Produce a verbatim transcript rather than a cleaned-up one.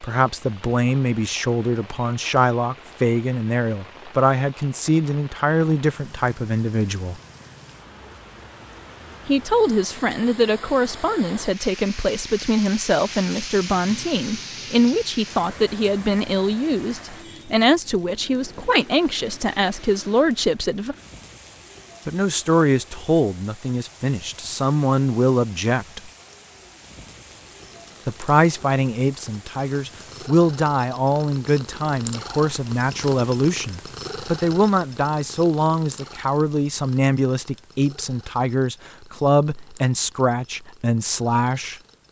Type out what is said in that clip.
Perhaps the blame may be shouldered upon Shylock, Fagin, and Ariel, but I had conceived an entirely different type of individual. He told his friend that a correspondence had taken place between himself and Mister Bonteen, in which he thought that he had been ill-used, and as to which he was quite anxious to ask his lordship's advice. But no story is told, nothing is finished. Someone will object. The prize-fighting apes and tigers will die all in good time in the course of natural evolution, but they will not die so long as the cowardly, somnambulistic apes and tigers club and scratch and slash.